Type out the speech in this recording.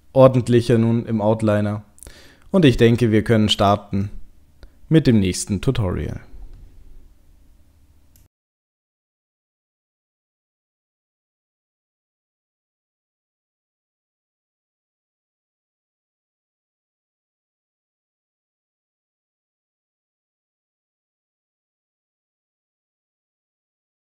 ordentlicher nun im Outliner. Und ich denke, wir können starten mit dem nächsten Tutorial.